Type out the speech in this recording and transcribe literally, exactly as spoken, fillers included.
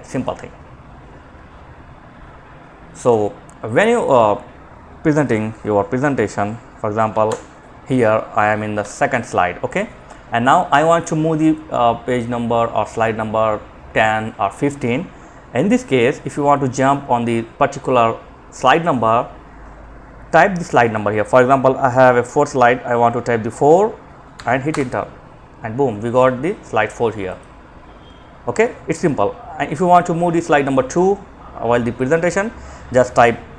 simple thing. So when you uh, presenting your presentation, for example, here I am in the second slide, okay, and now I want to move the uh, page number or slide number ten or fifteen. In this case, if you want to jump on the particular slide number, type the slide number here. For example, I have a four slide, I want to type the four and hit enter, and boom, we got the slide four here. Okay, it's simple. And if you want to move the slide number two while the presentation, just type